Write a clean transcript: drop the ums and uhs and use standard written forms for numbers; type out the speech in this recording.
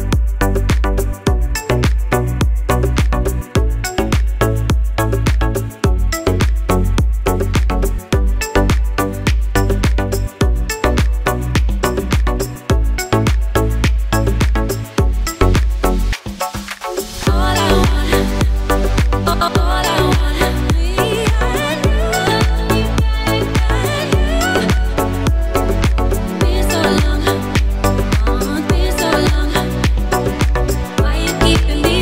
(no speech)